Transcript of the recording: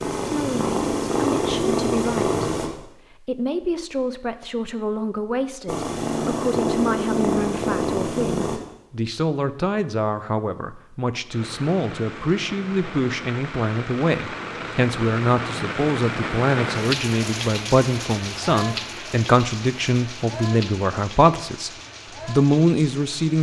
and it's sure to be right. It may be a straw's breadth shorter or longer waisted, according to my having grown fat or thin. The solar tides are, however, much too small to appreciably push any planet away. Hence we are not to suppose that the planets originated by budding from the Sun, in contradiction of the nebular hypothesis. The Moon is receding